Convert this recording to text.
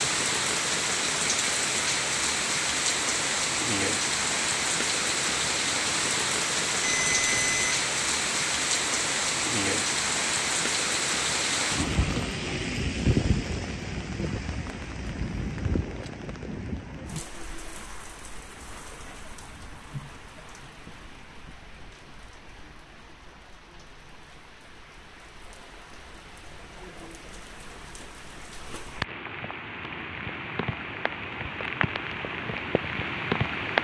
(no speech)